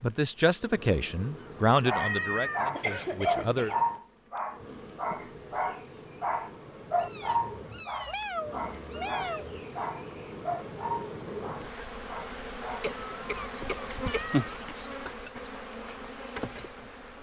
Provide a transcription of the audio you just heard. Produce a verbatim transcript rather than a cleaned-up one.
But this justification, grounded on the direct interest which other...